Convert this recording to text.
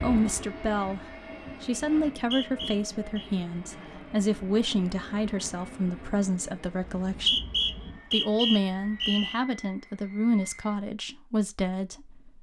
Oh, Mr. Bell. She suddenly covered her face with her hands, as if wishing to hide herself from the presence of the recollection. The old man, the inhabitant of the ruinous cottage, was dead.